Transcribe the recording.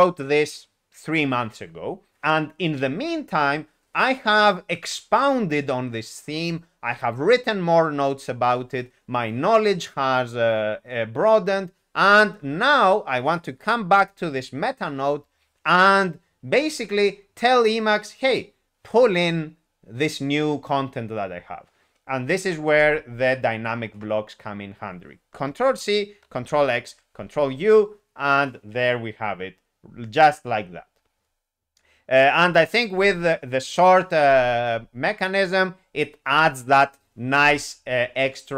wrote this 3 months ago, and in the meantime, I have expounded on this theme. I have written more notes about it. My knowledge has broadened, and now I want to come back to this meta note and basically tell Emacs, hey, pull in this new content that I have. And this is where the dynamic blocks come in handy. Control-C, Control-X, Control-U, and there we have it, just like that. And I think with the sort mechanism, it adds that nice extra